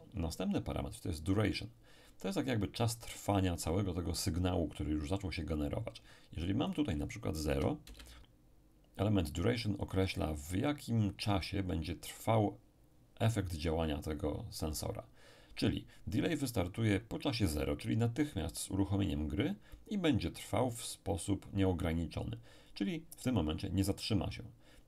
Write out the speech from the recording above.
Następny parametr to jest duration. To jest tak jakby czas trwania całego tego sygnału, który już zaczął się generować. Jeżeli mam tutaj na przykład 0, element duration określa, w jakim czasie będzie trwał efekt działania tego sensora. Czyli delay wystartuje po czasie 0, czyli natychmiast z uruchomieniem gry i będzie trwał w sposób nieograniczony. Czyli w tym momencie nie zatrzyma się.